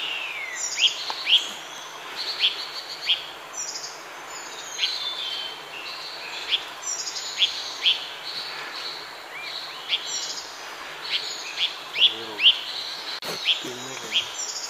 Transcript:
(no speech)